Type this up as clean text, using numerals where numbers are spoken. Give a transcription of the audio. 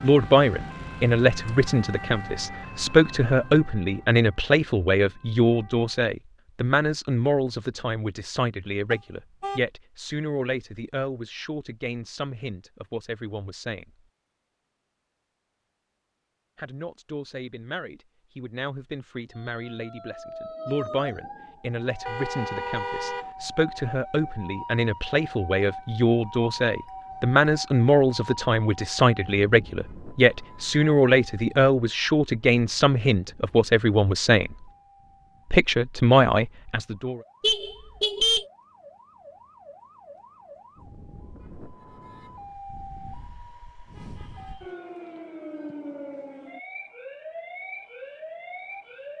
Lord Byron, in a letter written to the Countess, spoke to her openly and in a playful way of your D'Orsay. The manners and morals of the time were decidedly irregular, yet sooner or later the Earl was sure to gain some hint of what everyone was saying. Had not D'Orsay been married, he would now have been free to marry Lady Blessington. Lord Byron, in a letter written to the Countess, spoke to her openly and in a playful way of your D'Orsay. The manners and morals of the time were decidedly irregular, yet sooner or later the Earl was sure to gain some hint of what everyone was saying. Picture, to my eye, as the door...